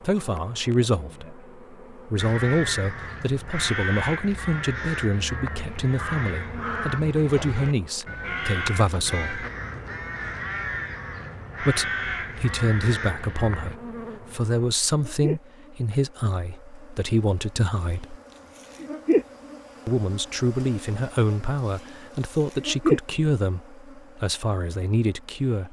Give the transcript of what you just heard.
So far, she resolving also that if possible a mahogany-furnished bedroom should be kept in the family and made over to her niece, Kate Vavasour. But he turned his back upon her, for there was something in his eye that he wanted to hide. A woman's true belief in her own power, and thought that she could cure them, as far as they needed cure.